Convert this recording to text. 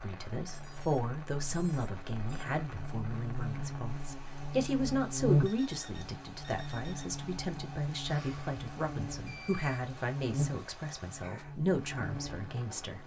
to this, for, though some love of gaming had been formerly among his faults, yet he was not so egregiously addicted to that vice as to be tempted by the shabby plight of Robinson, who had, if I may so express myself, no charms for a gamester.